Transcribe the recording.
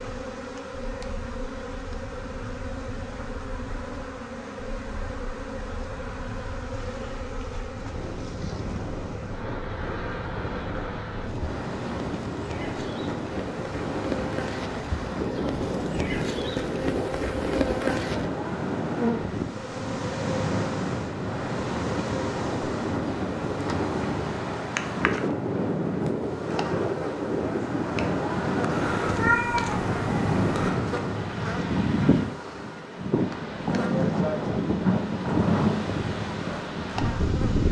(no speech)